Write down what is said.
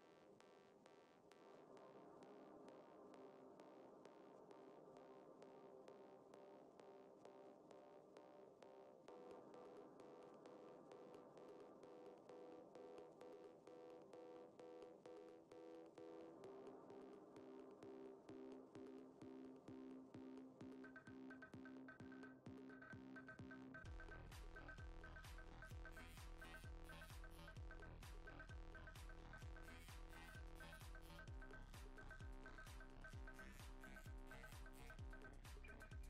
(no speech)